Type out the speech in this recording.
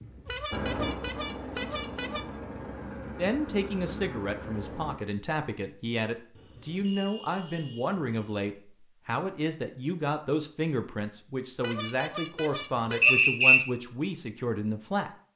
Then, taking a cigarette from his pocket and tapping it, he added, "Do you know, I've been wondering of late how it is that you got those fingerprints which so exactly corresponded with the ones which we secured in the flat.